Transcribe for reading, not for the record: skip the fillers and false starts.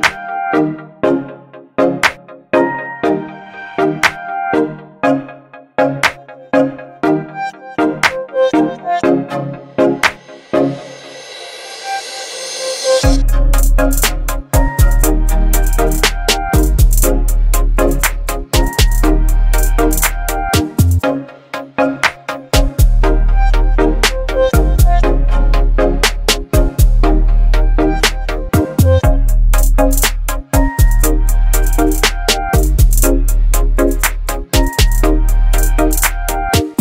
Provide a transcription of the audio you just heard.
(no speech)